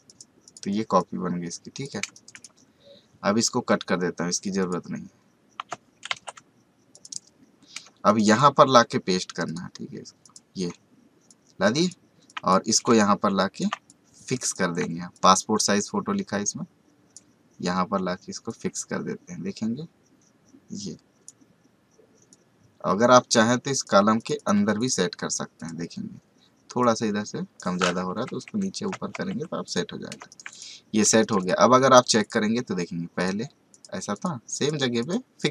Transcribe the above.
तो ये कॉपी बन गई इसकी, ठीक है। अब इसको कट कर देता हूँ, इसकी जरूरत नहीं। अब यहाँ पर लाके पेस्ट करना है, ठीक है। ये ला दिए और इसको यहाँ पर लाके फिक्स कर देंगे। पासपोर्ट साइज फोटो लिखा है इसमें, यहाँ पर लाके इसको फिक्स कर देते हैं, देखेंगे ये। अगर आप चाहें तो इस कॉलम के अंदर भी सेट कर सकते हैं, देखेंगे थोड़ा सा इधर से कम ज़्यादा हो रहा है तो उसको नीचे ऊपर करेंगे तो आप सेट हो जाएगा। ये सेट हो गया। अब अगर आप चेक करेंगे तो देखेंगे पहले ऐसा था, सेम जगह पे